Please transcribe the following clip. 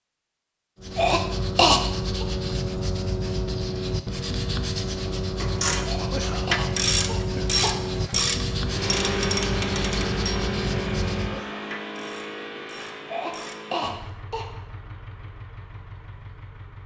(no speech)